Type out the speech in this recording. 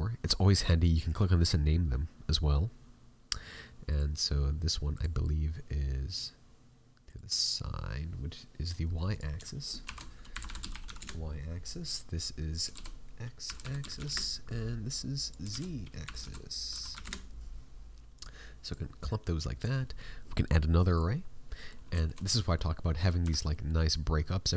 It's always handy. You can click on this and name them as well. And so this one, I believe, is to the side, which is the y-axis. Y-axis. This is x-axis, and this is z-axis. So we can clump those like that. We can add another array. And this is why I talk about having these like nice breakups